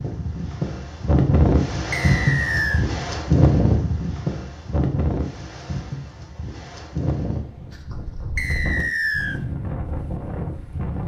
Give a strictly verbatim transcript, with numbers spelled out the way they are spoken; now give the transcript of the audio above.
(no speech)